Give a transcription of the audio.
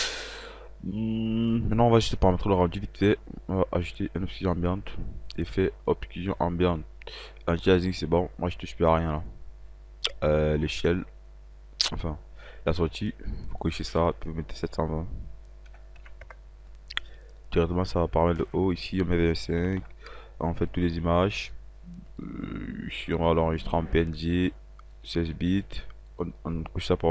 Maintenant on va juste paramétrer le rendu vite fait. On va ajouter une occlusion ambiante. Effet occlusion ambiante. Anti-aliasing c'est bon, moi je touche plus à rien là. L'échelle, enfin la sortie, vous cochez ça, vous mettez 720. Directement ça va paramétrer le haut, ici on met V5, on fait toutes les images. Ici on va l'enregistrer en PNG, 16 bits, on couche ça pour